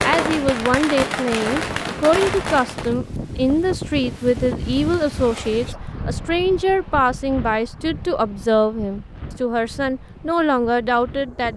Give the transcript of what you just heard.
As he was one day playing, according to custom, in the street with his evil associates, a stranger passing by stood to observe him. To her son no longer doubted that